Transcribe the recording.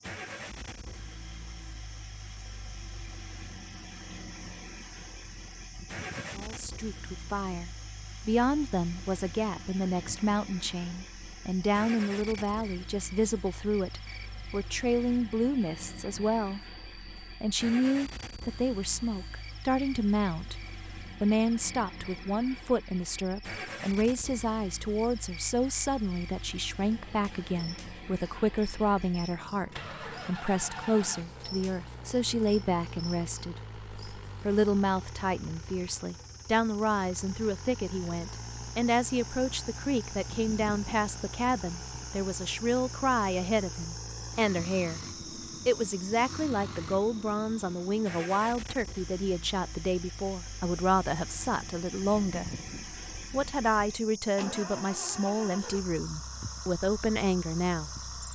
All streaked with fire. Beyond them was a gap in the next mountain chain, and down in the little valley, just visible through it, were trailing blue mists as well. And she knew that they were smoke, starting to mount. The man stopped with one foot in the stirrup and raised his eyes towards her so suddenly that she shrank back again with a quicker throbbing at her heart and pressed closer to the earth. So she lay back and rested, her little mouth tightening fiercely. Down the rise and through a thicket he went, and as he approached the creek that came down past the cabin, there was a shrill cry ahead of him, and her hair. It was exactly like the gold bronze on the wing of a wild turkey that he had shot the day before. I would rather have sat a little longer. What had I to return to but my small empty room? With open anger now.